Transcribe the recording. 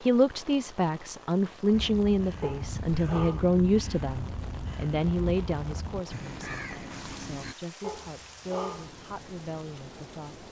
He looked these facts unflinchingly in the face until he had grown used to them, and then he laid down his course for himself, Jeffrey's heart filled with hot rebellion at the thought